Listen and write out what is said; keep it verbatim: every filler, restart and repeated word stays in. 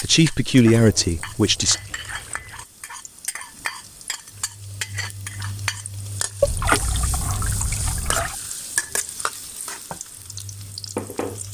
The chief peculiarity which dis